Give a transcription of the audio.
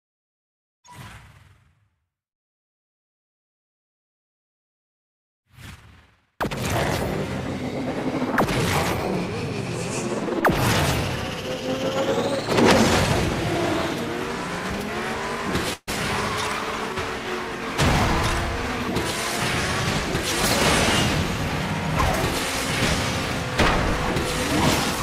(no speech)